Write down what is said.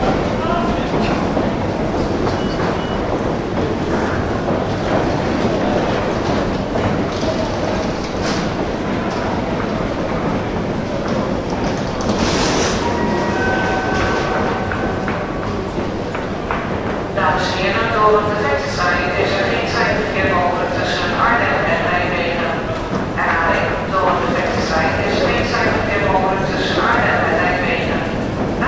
(no speech)